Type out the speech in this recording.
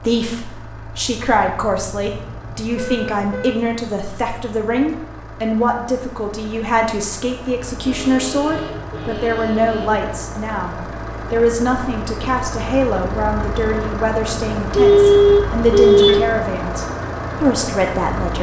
"Thief!" she cried coarsely. "Do you think I am ignorant of the theft of the ring, and what difficulty you had to escape the executioner's sword?" But there were no lights now. There was nothing to cast a halo round the dirty, weather-stained tents and the dingy caravans. "First read that letter